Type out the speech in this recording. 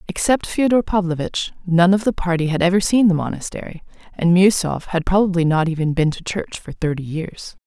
Except Fyodor Pavlovich, none of the party had ever seen the monastery, and Miusov had probably not even been to church for 30 years.